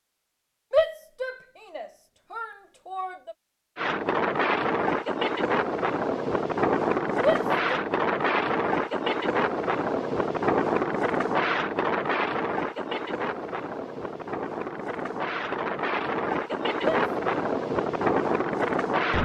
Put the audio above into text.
Mr. Penis, turn toward the...